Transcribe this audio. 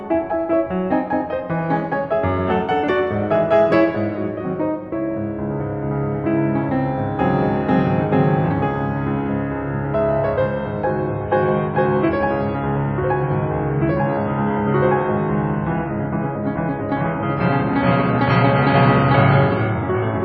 (no speech)